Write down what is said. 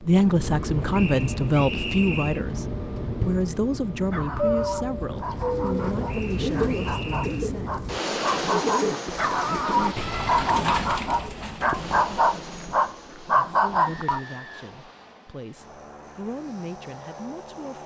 The Anglo-Saxon convents developed few writers, whereas those of Germany produced several who not only shed light through their full liberty of action place, the Roman matron had much more